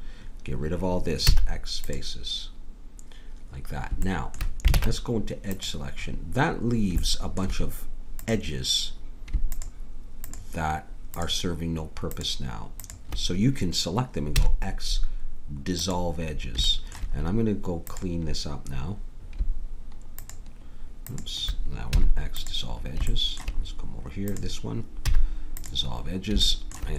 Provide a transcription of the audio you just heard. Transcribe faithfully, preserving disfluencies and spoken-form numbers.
Get rid of all this X faces like that. Now let's go into edge selection. That leaves a bunch of edges that are serving no purpose now. So you can select them and go X, dissolve edges. And I'm going to go clean this up now. Oops, that one, X, dissolve edges. Let's come over here, this one, dissolve edges.